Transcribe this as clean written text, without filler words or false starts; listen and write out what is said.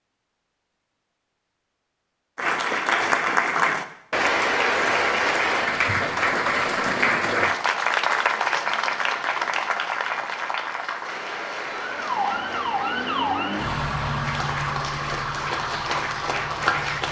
(no speech)